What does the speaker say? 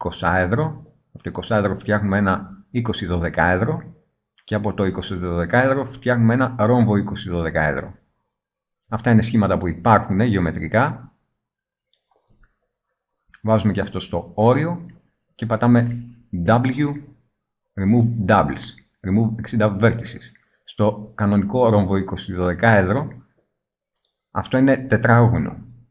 20έδρο. Από το 20έδρο φτιάχνουμε ένα 20-12έδρο και από το 20-12έδρο φτιάχνουμε ένα ρόμβο 20-12έδρο. Αυτά είναι σχήματα που υπάρχουν γεωμετρικά. Βάζουμε και αυτό στο όριο και πατάμε W, remove doubles, remove 60 vertices. Στο κανονικό ρόμβο 20-12έδρο αυτό είναι τετράγωνο.